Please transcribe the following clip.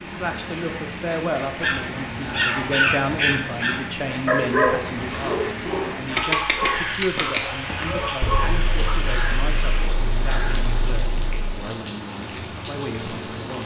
Flashed a look of farewell up at me and snapped as he went down the incline with the chain men the passengers after him. Then he secured the weapon and the cloak and slipped away from my troubles without being observed, for I went on my way.